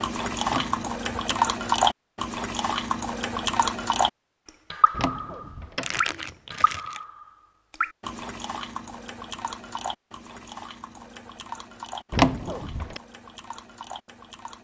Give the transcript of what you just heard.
(no speech)